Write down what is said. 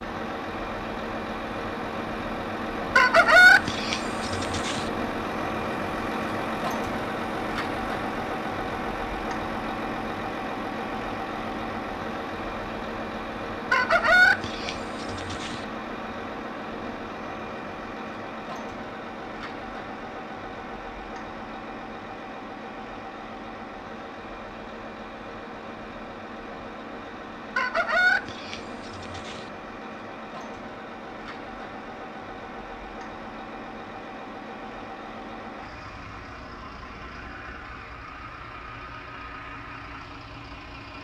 (no speech)